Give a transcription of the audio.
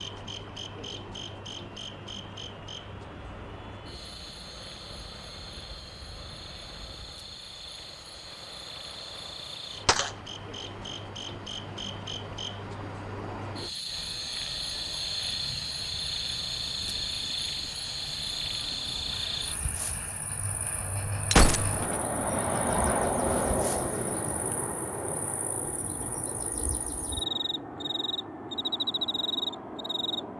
(no speech)